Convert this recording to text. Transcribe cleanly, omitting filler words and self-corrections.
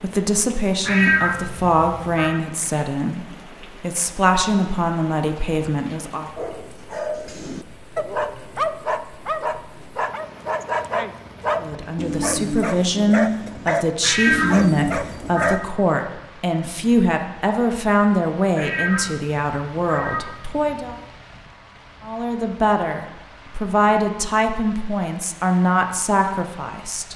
With the dissipation of the fog, rain had set in. Its splashing upon the muddy pavement was awful. Under the supervision of the chief eunuch of the court, and few had ever found their way into the outer world. Toy dogs, the smaller the better, provided type and points are not sacrificed.